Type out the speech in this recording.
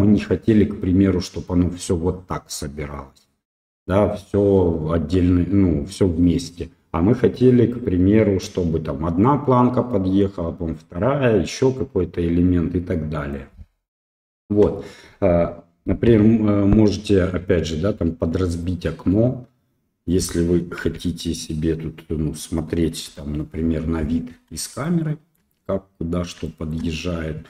Мы не хотели, к примеру, чтобы оно все вот так собиралось, да, все отдельно, ну, все вместе. А мы хотели, к примеру, чтобы там одна планка подъехала, потом вторая, еще какой-то элемент и так далее. Вот. Например, можете, опять же, да, там подразбить окно, если вы хотите себе тут, ну, смотреть, там, например, на вид из камеры, как куда что подъезжает.